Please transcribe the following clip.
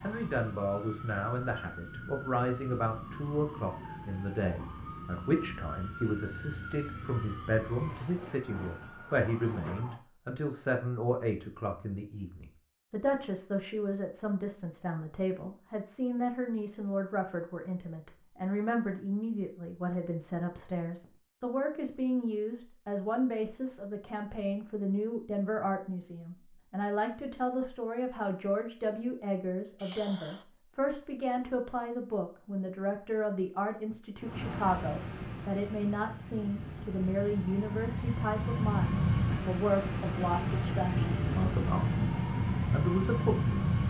Henry Dunbar was now in the habit of rising about 2 o'clock in the day, at which time he was assisted from his bedroom to his sitting room, where he remained until 7 or 8 o'clock in the evening. The Duchess, though she was at some distance down the table, had seen that her niece and Lord Rufford were intimate, and remembered immediately what had been said upstairs. The work is being used as one basis of the campaign for the new Denver Art Museum, and I like to tell the story of how George W. Eggers of Denver first began to apply the book when the director of the Art Institute Chicago, that it may not seem to the merely university type of mind a work of lost abstraction. Arthur Parkinson, and there was a footnote